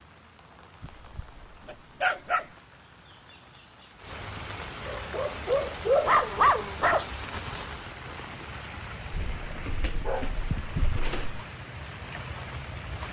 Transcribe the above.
(no speech)